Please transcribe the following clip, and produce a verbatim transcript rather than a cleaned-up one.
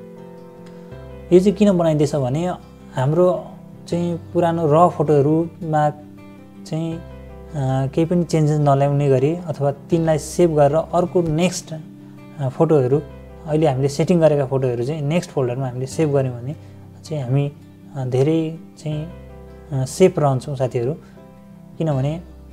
यो चाहिँ किन बनाइदिएछ भने हाम्रो चाहिँ पुरानो र फोटोहरुमा चाहिँ केही पनि चेन्जेस नल्याउने गरी अथवा तिनलाई सेभ गरेर अर्को नेक्स्ट फोटोहरु अहिले हामीले सेटिङ गरेका फोटोहरु चाहिँ नेक्स्ट फोल्डरमा हामीले सेभ गर्यौं भने चाहिँ हामी धेरै चाहिँ सेफ रहन्छौं साथीहरु किनभने